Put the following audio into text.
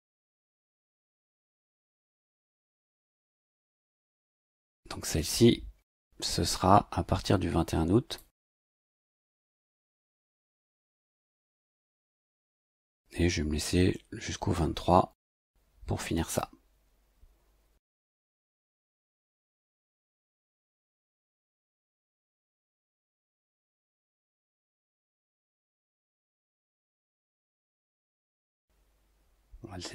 Donc celle-ci, ce sera à partir du 21 août. Et je vais me laisser jusqu'au 23 pour finir ça. On va le